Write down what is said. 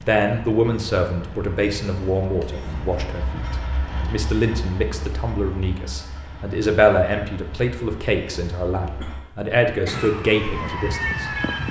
Then the woman servant brought a basin of warm water and washed her feet. Mr. Linton mixed the tumbler of negus, and Isabella emptied a plateful of cakes into her lap, and Edgar stood gaping at a distance.